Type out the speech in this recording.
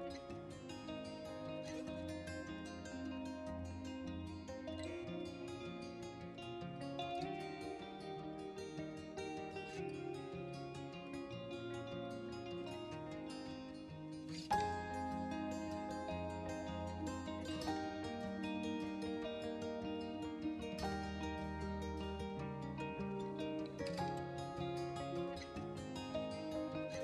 (no speech)